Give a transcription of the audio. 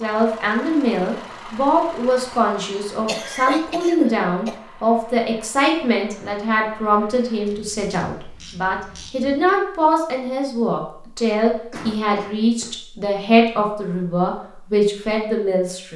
himself and the mill, Bob was conscious of some cooling down of the excitement that had prompted him to set out. But he did not pause in his walk till he had reached the head of the river which fed the mill stream.